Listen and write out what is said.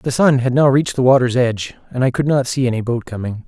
The sun had now reached the water's edge, and I could not see any boat coming.